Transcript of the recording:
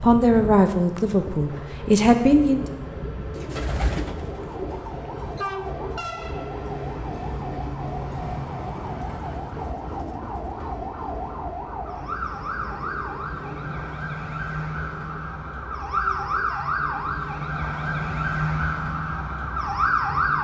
Upon their arrival at Liverpool, it had been